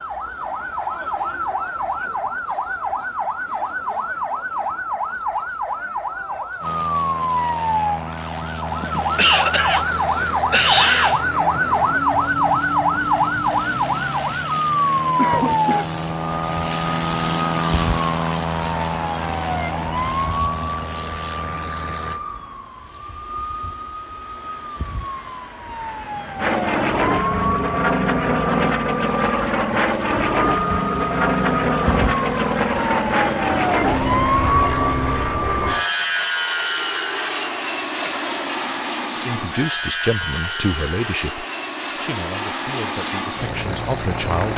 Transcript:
Introduced this gentleman to her ladyship. She no longer feared that the affections of her child